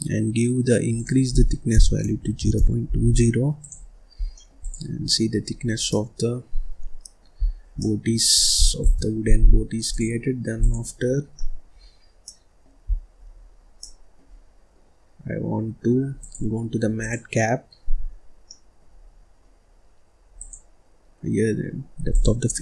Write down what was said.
and increase the thickness value to 0.20 and see the thickness of the bodies of the wooden boat is created. Then after I want to go into the matte cap. Here the depth of the